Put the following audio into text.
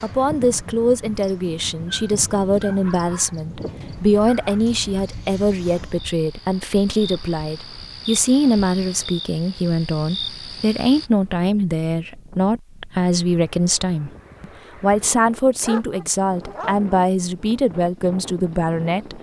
Upon this close interrogation, she discovered an embarrassment beyond any she had ever yet betrayed, and faintly replied, "You see, in a matter of speaking," he went on, "there ain't no time there, not as we reckons time." While Sandford seemed to exult, and by his repeated welcomes to the baronet